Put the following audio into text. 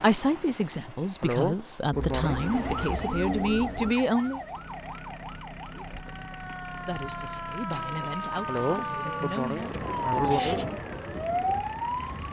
I cite these examples because, at the time, the case appeared to me to be only... That is to say, by an event outside of the known...